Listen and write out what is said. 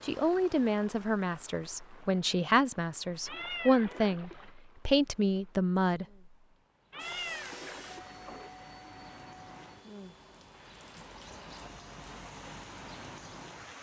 She only demands of her masters, when she has masters, one thing: paint me the mud.